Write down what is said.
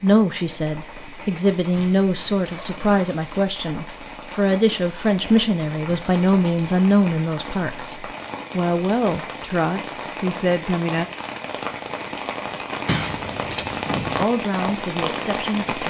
"No," she said, exhibiting no sort of surprise at my question, for a dish of French missionary was by no means unknown in those parts. "Well, well, Trot," he said, coming up. All drowned with the exception of